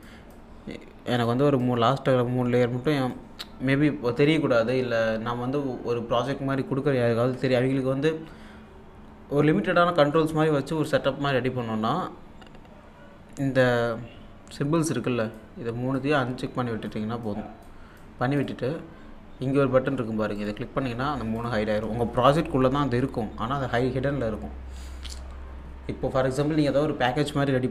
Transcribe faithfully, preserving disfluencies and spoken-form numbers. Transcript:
எனக்கு வந்து ஒரு மூணு லாஸ்ட்டாக மூணு லேயர் மட்டும் மேபி தெரியக்கூடாது. இல்லை நான் வந்து ஒரு ப்ராஜெக்ட் மாதிரி கொடுக்குற யாருக்காவது தெரியும், அவங்களுக்கு வந்து ஒரு லிமிட்டடான கண்ட்ரோல்ஸ் மாதிரி வச்சு ஒரு செட்டப் மாதிரி ரெடி பண்ணோன்னா இந்த சிம்பிள்ஸ் இருக்குல்ல, இதை மூணுத்தையும் அன்செக் பண்ணி விட்டுட்டிங்கன்னா போதும். பண்ணி விட்டுட்டு இங்கே ஒரு பட்டன் இருக்கும் பாருங்கள், இதை கிளிக் பண்ணிங்கன்னா அந்த மூணு ஹைட் ஆகிடும். உங்கள் ப்ராஜெக்ட்குள்ளே தான் அது இருக்கும், ஆனால் அது ஹை ஹிடனில் இருக்கும். இப்போ ஃபார் எக்ஸாம்பிள் நீங்கள் ஏதாவது ஒரு பேக்கேஜ் மாதிரி ரெடி